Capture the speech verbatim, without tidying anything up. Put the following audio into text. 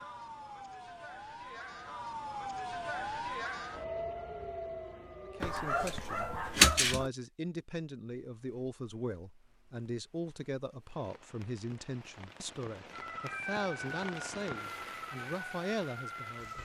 The case in question arises independently of the author's will and is altogether apart from his intention. Storek, the Thousand and the Sage, and Rafaela has beheld them.